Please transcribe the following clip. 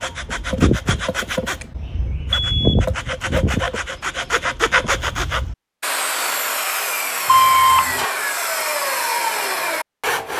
(no speech)